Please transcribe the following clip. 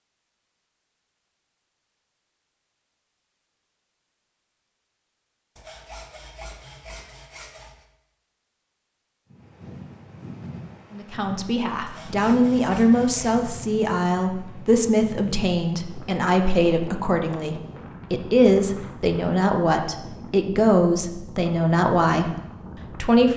On the Count's behalf. Down in the uttermost South Sea Isle, this myth obtained, and I paid accordingly. It is, they know not what. It goes, they know not why. 24